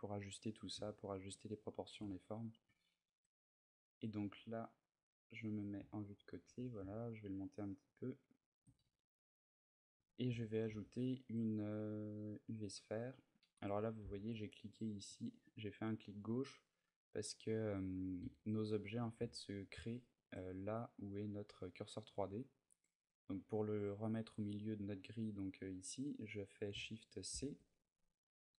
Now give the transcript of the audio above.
pour ajuster tout ça, pour ajuster les proportions, les formes. Et donc là, je me mets en vue de côté, voilà, je vais le monter un petit peu. Et je vais ajouter une UV sphère. Alors là, vous voyez, j'ai cliqué ici, j'ai fait un clic gauche parce que nos objets en fait se créent là où est notre curseur 3D. Donc pour le remettre au milieu de notre grille, donc ici, je fais Shift C.